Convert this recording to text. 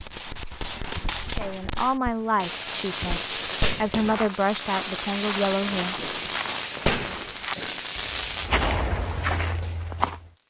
"In all my life," she said, as her mother brushed out the tangled yellow hair.